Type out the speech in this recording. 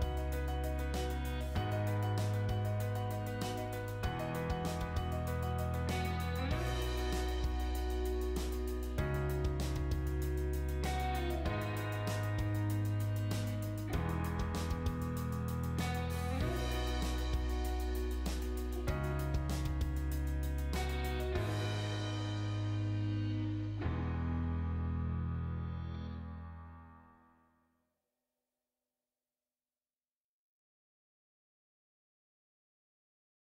(no speech)